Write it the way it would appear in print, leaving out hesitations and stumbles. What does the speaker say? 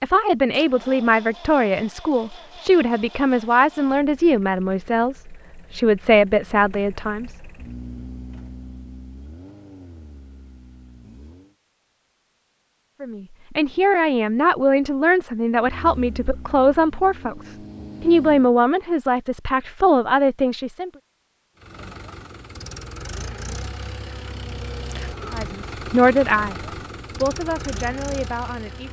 If I had been able to leave my Victoria in school, she would have become as wise and learned as you, mesdemoiselles," she would say a bit sadly at times. For me, and here I am not willing to learn something that would help me to put clothes on poor folks. Can you blame a woman whose life is packed full of other things she simply... Nor did I. Both of us were generally about on an equal